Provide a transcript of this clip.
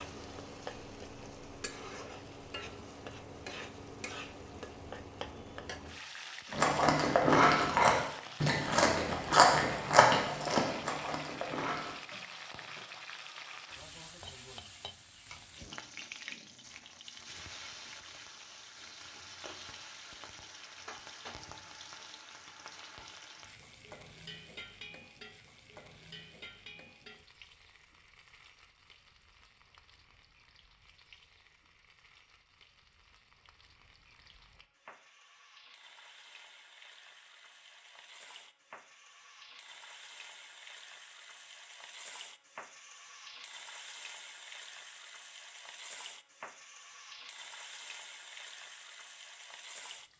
(no speech)